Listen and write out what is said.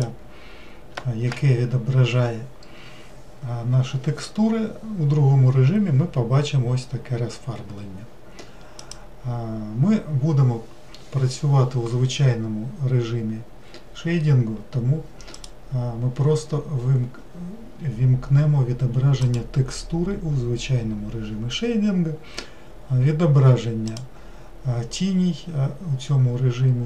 яке відображає наші текстури, у другому режимі ми побачимо ось таке розфарблення. Ми будемо працювати у звичайному режимі шейдингу, тому ми просто вімкнемо відображення текстури у звичайному режимі шейдингу, відображення тіней у цьому режимі